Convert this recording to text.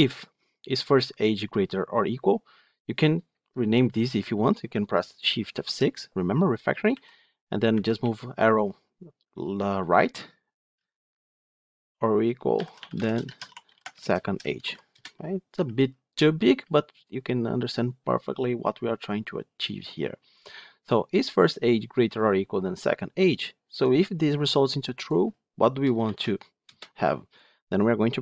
if is first age greater or equal. You can rename these if you want. You can press Shift F6, remember refactoring, and then just move arrow right or equal, then second age. Right? It's a bit too big, but you can understand perfectly what we are trying to achieve here. So is first age greater or equal than second age? So if this results into true, what do we want to have? Then we're going to